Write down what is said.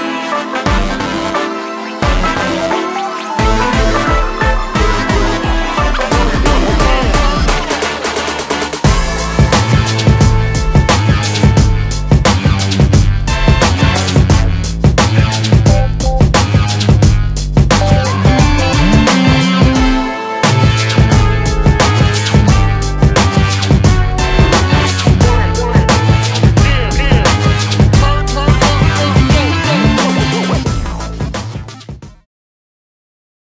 (no speech)